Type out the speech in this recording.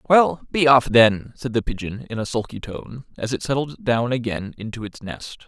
"Well, be off then," said the pigeon in a sulky tone, as it settled down again into its nest.